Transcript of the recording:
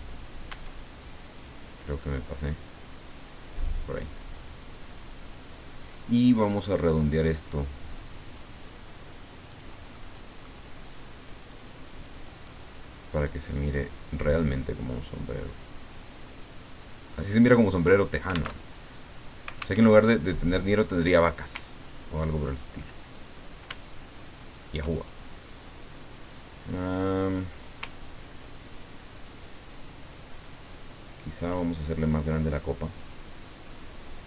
Creo que me pasé por ahí. Y vamos a redondear esto. Para que se mire realmente como un sombrero. Así se mira como sombrero tejano. O sea que en lugar de tener dinero tendría vacas. O algo por el estilo. Yahoo. Quizá vamos a hacerle más grande la copa.